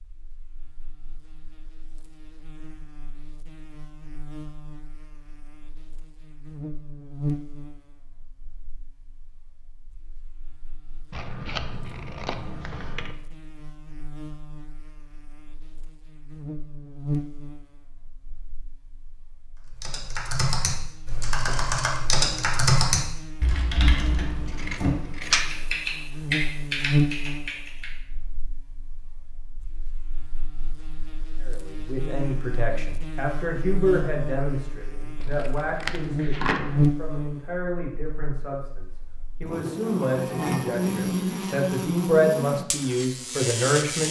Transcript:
With any protection. After Huber had demonstrated that wax is made from an entirely different substance, he was soon led to conjecture that the bean bread must be used for the nourishment